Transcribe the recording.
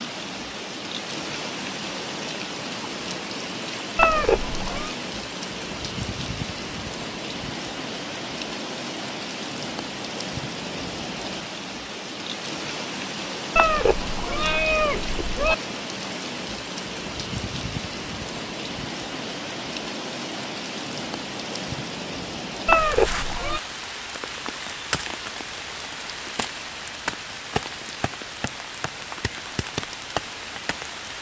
(no speech)